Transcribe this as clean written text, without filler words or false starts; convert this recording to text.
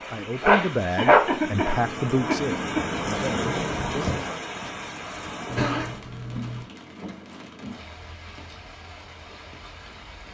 I opened the bag and packed the boots in. Then, just